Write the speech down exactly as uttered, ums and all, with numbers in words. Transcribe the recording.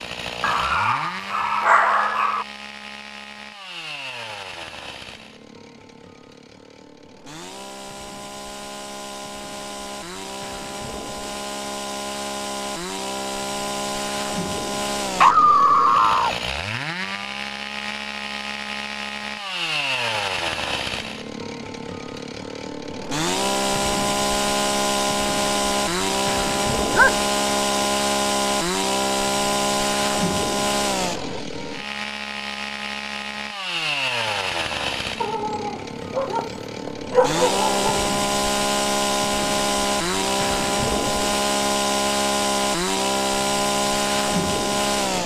(no speech)